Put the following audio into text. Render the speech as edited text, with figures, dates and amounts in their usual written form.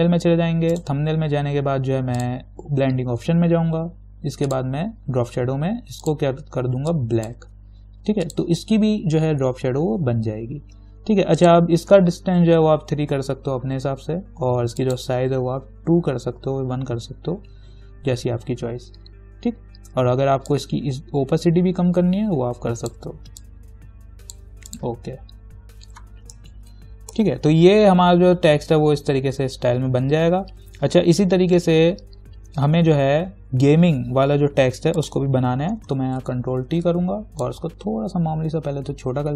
में चले जाएंगे। थंबनेल में जाने के बाद जो है मैं ब्लेंडिंग ऑप्शन में जाऊंगा, इसके बाद मैं ड्रॉप शेडो में इसको क्या कर दूंगा, ब्लैक। ठीक है, तो इसकी भी जो है ड्रॉप शेडो वो बन जाएगी। ठीक है, अच्छा अब इसका डिस्टेंस जो है वो आप 3 कर सकते हो अपने हिसाब से, और इसकी जो साइज़ है वो आप 2 कर सकते हो, 1 कर सकते हो, जैसी आपकी चॉइस। ठीक, और अगर आपको इसकी इस ओपेसिटी भी कम करनी है वो आप कर सकते हो। ओके, ठीक है, तो ये हमारा जो टेक्स्ट है वो इस तरीके से स्टाइल में बन जाएगा। अच्छा, इसी तरीके से हमें जो है गेमिंग वाला जो टेक्स्ट है उसको भी बनाना है, तो मैं यहाँ Ctrl T करूँगा और उसको थोड़ा सा मामूली सा पहले तो छोटा कर